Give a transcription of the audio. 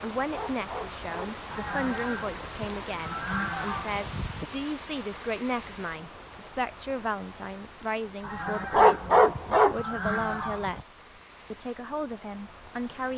When its neck was shown, the thundering voice came again, and said, "Do you see this great neck of mine?" The spectre of Valentine, rising before the poison, would have alarmed her less. "Take a hold of him, and carry